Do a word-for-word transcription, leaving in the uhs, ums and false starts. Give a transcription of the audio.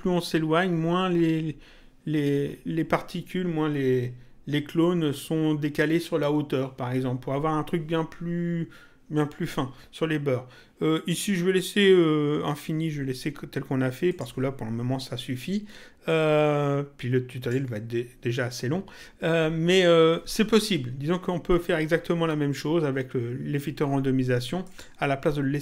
plus on s'éloigne, moins les, les, les particules, moins les, les clones sont décalés sur la hauteur, par exemple, pour avoir un truc bien plus, bien plus fin sur les bords. Euh, ici, je vais laisser euh, infini, je vais laisser tel qu'on a fait, parce que là, pour le moment, ça suffit. Euh, puis le tutoriel va être dé déjà assez long. Euh, mais euh, c'est possible. Disons qu'on peut faire exactement la même chose avec l'effecteur randomisation, à la place de le laisser